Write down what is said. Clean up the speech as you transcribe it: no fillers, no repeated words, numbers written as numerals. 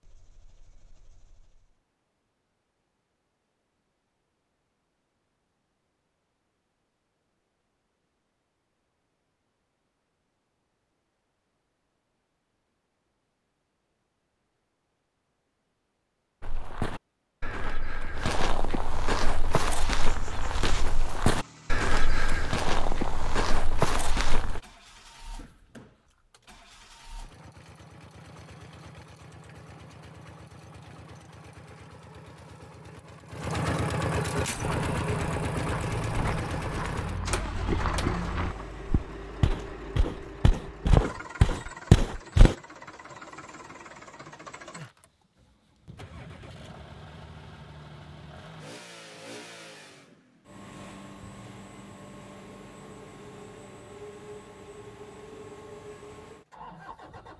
(no speech)